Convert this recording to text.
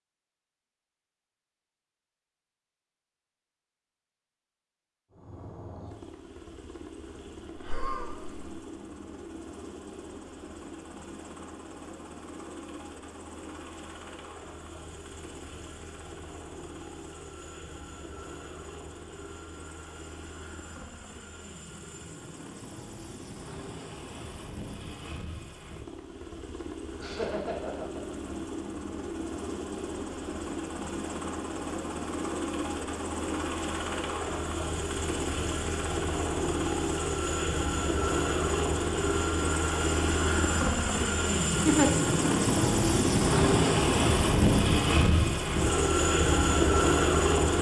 (no speech)